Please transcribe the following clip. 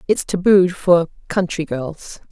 It's taboo for country girls.